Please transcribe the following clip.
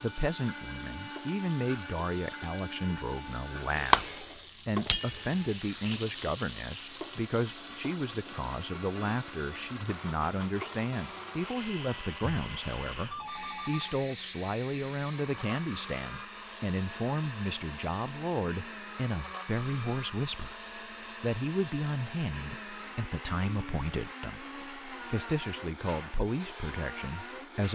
The peasant women even made Darya Alexandrovna laugh, and offended the English governess because she was the cause of the laughter she did not understand. Before he left the grounds, however, he stole slyly around to the candy stand and informed Mr. Job Lord in a very hoarse whisper that he would be on hand at the time appointed, suspiciously called police protection, as